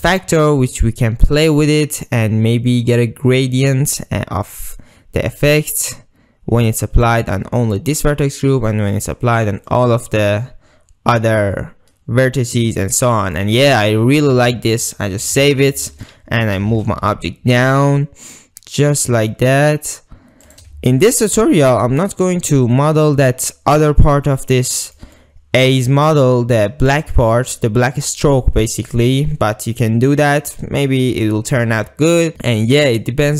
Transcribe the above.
factor which we can play with it and maybe get a gradient of the effect when it's applied on only this vertex group and when it's applied on all of the other vertices and so on. And yeah, I really like this. I just save it and I move my object down just like that. In this tutorial, I'm not going to model that other part of this A's model, the black part, the black stroke basically, but you can do that. Maybe it will turn out good. And yeah, it depends